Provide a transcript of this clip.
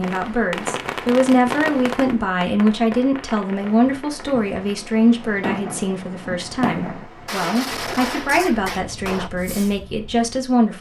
about birds. There was never a week went by in which I didn't tell them a wonderful story of a strange bird I had seen for the first time. Well, I could write about that strange bird and make it just as wonderful